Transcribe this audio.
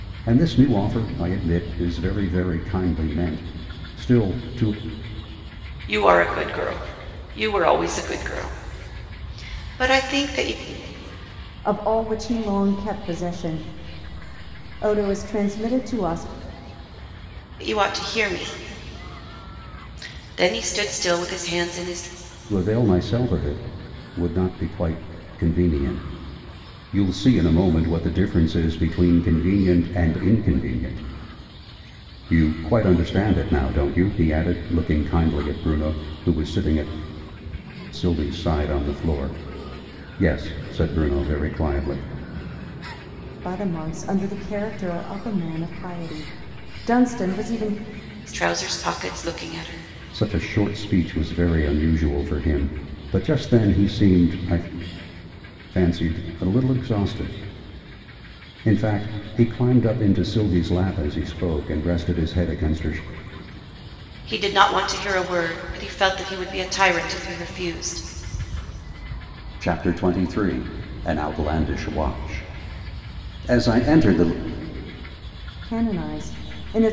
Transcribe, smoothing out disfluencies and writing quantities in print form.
And this new offer, I admit, is very, very kindly meant. Still, You are a good girl. You were always a good girl. But I think that of all which he long kept possession, Odo is transmitted to us. You ought to hear me. Then he stood still with his hands in his... To avail myself of it would not be quite convenient. You'll see in a moment what the difference is between convenient and inconvenient. You quite understand it now, don't you? He added, looking kindly at Bruno, who was sitting at Sylvie's side on the floor. Yes, said Bruno very quietly. By the monks under the character of a man of piety. Dunstan was even... his trousers pockets looking at her. Such a short speech was very unusual for him, but just then he seemed, I fancied, a little exhausted. In fact, he climbed up into Sylvie's lap as he spoke and rested his head against her. He did not want to hear a word, but he felt that he would be a tyrant if he refused. Chapter 23, An Outlandish Watch. As I entered the... Canonized.